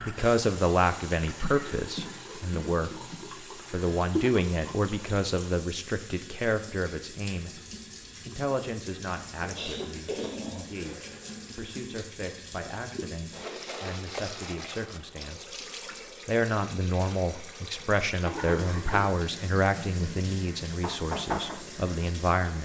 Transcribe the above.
because of the lack of any purpose in the work for the one doing it, or because of the restricted character of its aim, intelligence is not adequately engaged. Pursuits are fixed by accident and necessity of circumstance. They are not the normal expression of their own powers interacting with the needs and resources of the environment.